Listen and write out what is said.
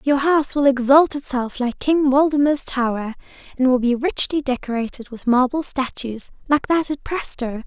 Your house will exalt itself like King Waldemar's tower, and will be richly decorated with marble statues, like that at Prasto,